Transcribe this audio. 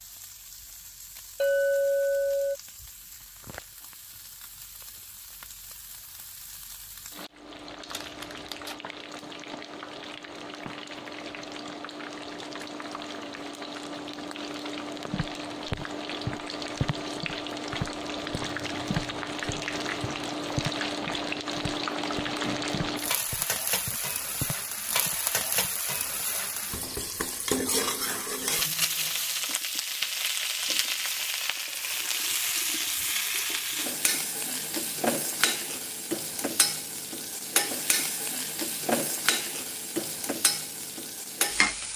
(no speech)